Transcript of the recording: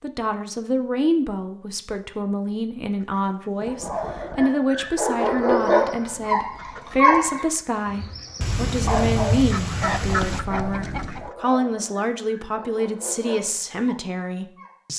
"The Daughters of the Rainbow," whispered Tourmaline in an odd voice, and the witch beside her nodded and said, "Fairies of the sky." "What does the man mean?" asked the Orange Farmer, "calling this largely populated city a cemetery?"